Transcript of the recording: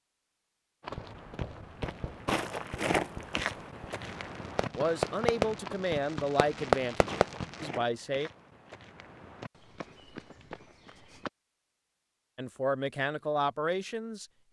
Was unable to command the like advantages by say, and for mechanical operations,